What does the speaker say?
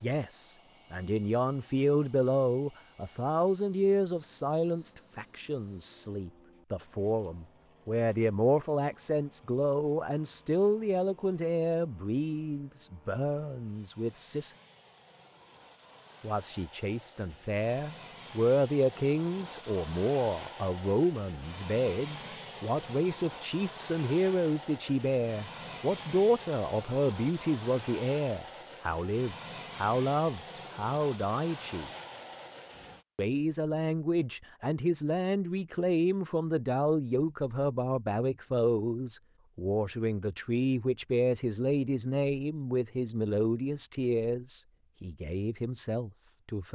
Yes, and in yon field below 1,000 years of silenced factions sleep. The Forum, where the immortal accents glow, and still the eloquent air breathes, burns with Was she chaste and fair, worthy a king's, or more a Roman's bed? What race of chiefs and heroes did she bear? What daughter of her beauties was the heir? How lived, how loved, how died she? Raise a language, and his land reclaim from the dull yoke of her barbaric foes, watering the tree which bears his lady's name with his melodious tears, he gave himself to